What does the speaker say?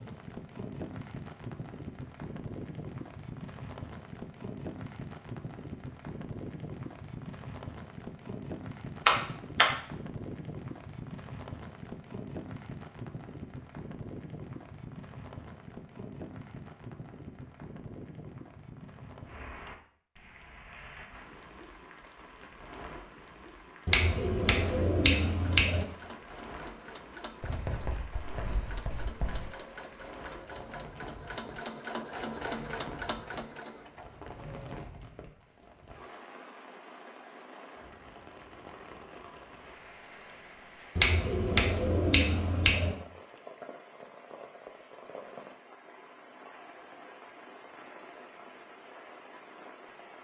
(no speech)